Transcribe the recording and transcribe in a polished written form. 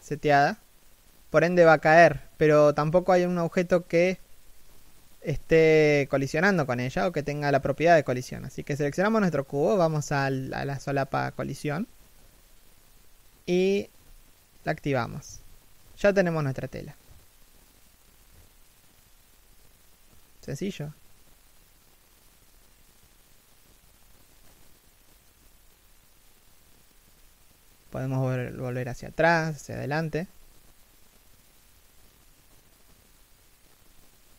seteada. Por ende va a caer, pero tampoco hay un objeto que esté colisionando con ella o que tenga la propiedad de colisión. Así que seleccionamos nuestro cubo, vamos a la solapa colisión y la activamos. Ya tenemos nuestra tela. Sencillo. Podemos volver hacia atrás, hacia adelante.